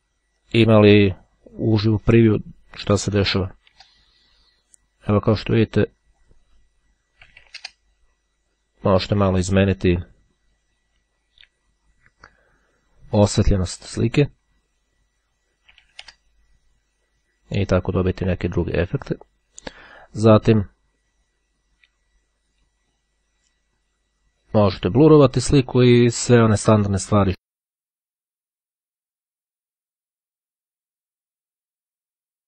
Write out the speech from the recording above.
imali uživo preview šta se dešava. Evo kao što vidite, možete malo izmeniti osvetljenost slike i tako dobiti neke druge efekte. Zatim možete blurovati sliku i sve one standardne stvari.